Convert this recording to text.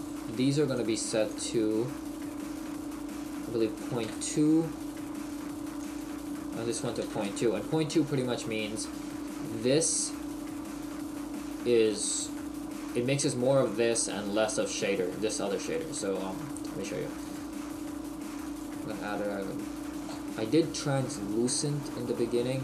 these are going to be set to, I believe, 0.2, and this one to 0.2. And 0.2 pretty much means this is, it mixes more of this and less of shader, this other shader. So let me show you. I'm gonna add it. I did translucent in the beginning.